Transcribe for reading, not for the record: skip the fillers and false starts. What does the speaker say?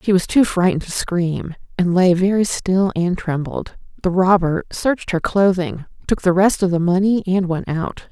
He was too frightened to scream, and lay very still and trembled. The robber searched her clothing, took the rest of the money, and went out.